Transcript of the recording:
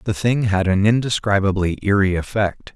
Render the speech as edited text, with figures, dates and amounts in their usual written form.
The thing had an indescribably eerie effect.